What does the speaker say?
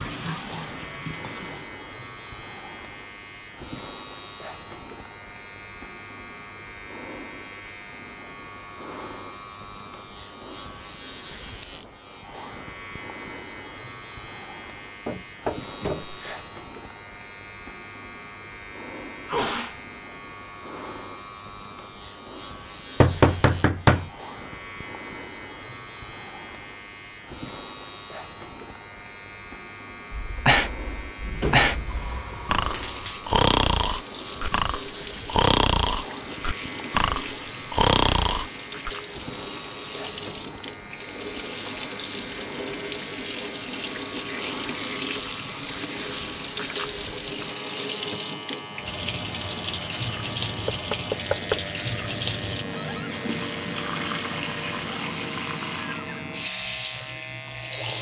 (no speech)